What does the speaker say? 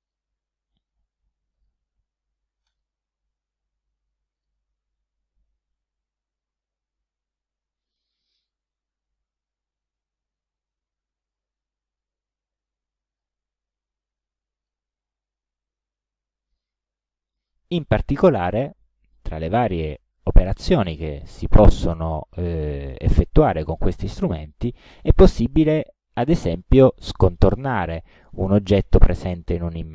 In particolare, tra le varie operazioni che si possono effettuare con questi strumenti, è possibile ad esempio scontornare un oggetto presente in un'immagine.